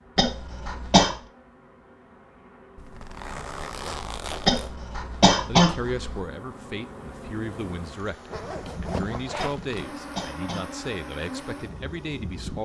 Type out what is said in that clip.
Let it carry us wherever fate and the fury of the winds direct. And during these 12 days, I need not say that I expected every day to be swallowed